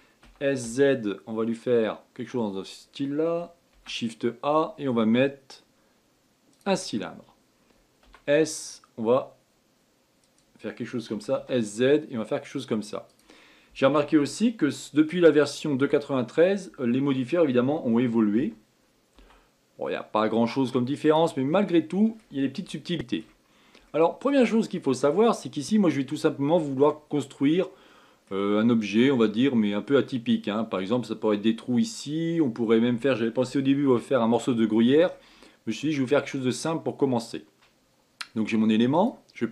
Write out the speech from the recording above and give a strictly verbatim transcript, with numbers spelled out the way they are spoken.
S Z, on va lui faire quelque chose dans ce style-là. Shift A, et on va mettre un cylindre. S, on va faire quelque chose comme ça. S Z, et on va faire quelque chose comme ça. J'ai remarqué aussi que depuis la version deux point quatre-vingt-treize, les modifiers évidemment ont évolué. Bon, il n'y a pas grand-chose comme différence, mais malgré tout, il y a des petites subtilités. Alors, première chose qu'il faut savoir, c'est qu'ici, moi, je vais tout simplement vouloir construire euh, un objet, on va dire, mais un peu atypique. Hein. Par exemple, ça pourrait être des trous ici. On pourrait même faire, j'avais pensé au début, on va faire un morceau de gruyère. Je me suis dit, je vais faire quelque chose de simple pour commencer. Donc, j'ai mon élément. Je